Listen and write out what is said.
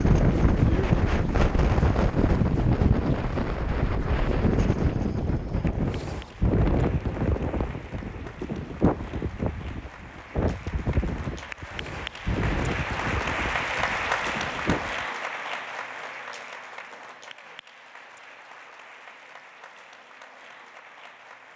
(no speech)